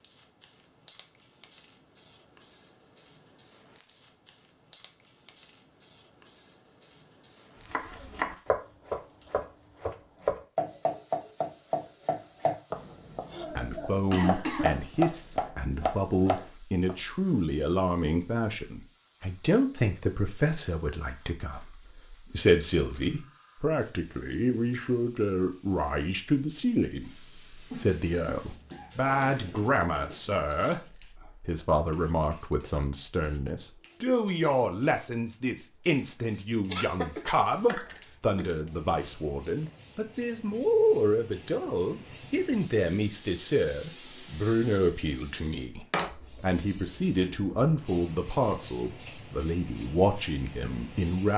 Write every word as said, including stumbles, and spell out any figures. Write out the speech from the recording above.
and foam and hiss and bubble in a truly alarming fashion. "I don't think the Professor would like to come," said Sylvie. "Practically, we should uh, rise to the ceiling," said the Earl. "Bad grammar, sir," his father remarked with some sternness. "Do your lessons this instant, you young cub!" thundered the Vice Warden. "But there's more of a dog, isn't there, Mister Sir?" Bruno appealed to me, and he proceeded to unfold the parcel, the lady watching him in rapture.